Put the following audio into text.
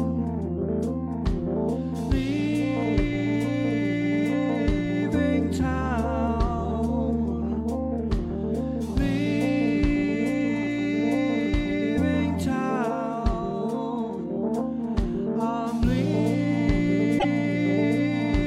(no speech)